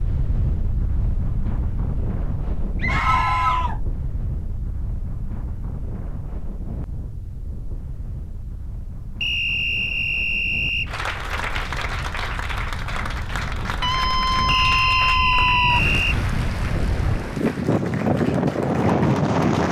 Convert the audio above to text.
(no speech)